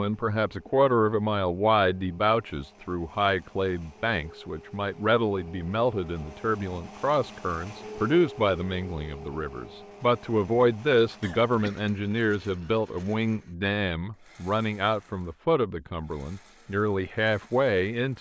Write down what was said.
and perhaps a quarter of a mile wide, debouches through high clay banks which might readily be melted in the turbulent cross-currents produced by the mingling of the rivers. But to avoid this, the government engineers have built a wing dam running out from the foot of the Cumberland, nearly halfway into